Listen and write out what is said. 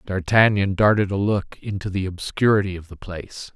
D'Artagnan darted a look into the obscurity of the place.